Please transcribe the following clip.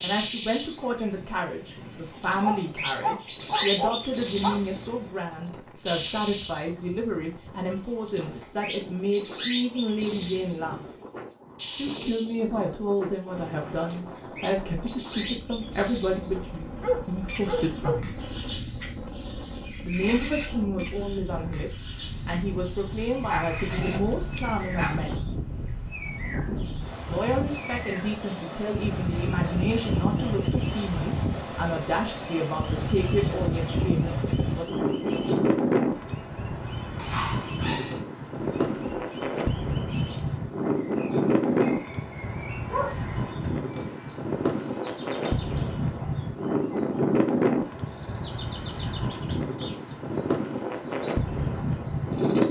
And as she went to court in the carriage, the family carriage, she adopted a demeanor so grand, self-satisfied, deliberate, and imposing that it made even Lady Jane laugh. "He'll kill me if I told him what I have done. I have kept it a secret from everybody but you, whom I trusted from." The name of a king was always on her lips, and he was proclaimed by her to be the most charming of men. Loyal respect and decency tell even the imagination not to look too keenly and audaciously about the sacred or the extreme, but